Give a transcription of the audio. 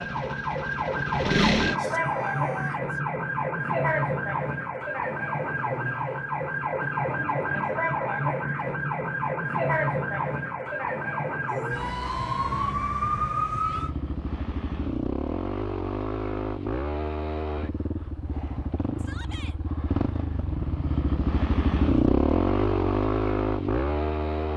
(no speech)